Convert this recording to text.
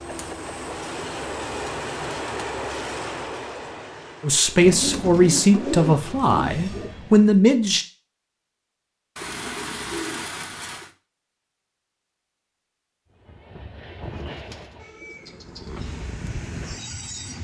No space for receipt of a fly when the midge...